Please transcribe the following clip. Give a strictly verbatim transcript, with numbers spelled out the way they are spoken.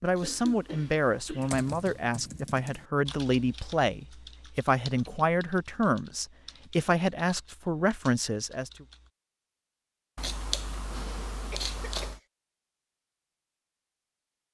but I was somewhat embarrassed when my mother asked if I had heard the lady play, if I had inquired her terms, if I had asked for references as to...